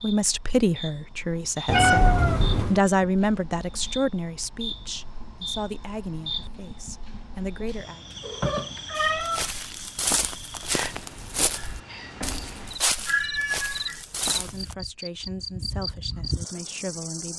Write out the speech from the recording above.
We must pity her, Teresa had said, and as I remembered that extraordinary speech and saw the agony in her face, and the greater agony... and frustrations and selfishnesses may shrivel and be